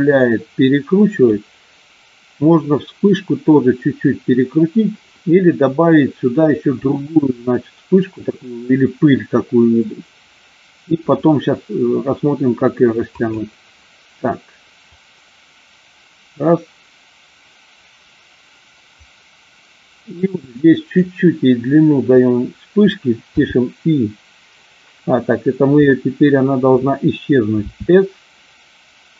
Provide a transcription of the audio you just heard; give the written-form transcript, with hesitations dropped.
перекручивать. Можно вспышку тоже чуть-чуть перекрутить или добавить сюда еще другую, значит, вспышку такую, или пыль какую-нибудь. И потом сейчас рассмотрим, как ее растянуть. Так. Раз. И вот здесь чуть-чуть ей длину даем вспышки, пишем И. Так, это мы ее теперь, она должна исчезнуть. S.